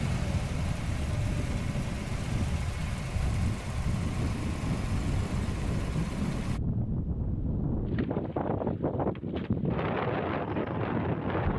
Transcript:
(no speech)